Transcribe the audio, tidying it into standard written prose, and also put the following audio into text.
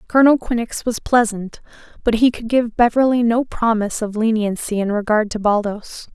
Colonel Quinnox was pleasant, but he could give Beverly no promise of leniency in regard to Baldos.